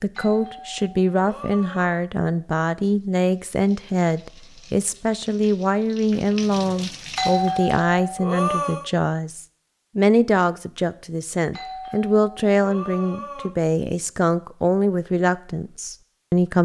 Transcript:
The coat should be rough and hard on body, legs, and head, especially wiry and long over the eyes and under the jaws. Many dogs object to the scent and will trail and bring to bay a skunk only with reluctance when he comes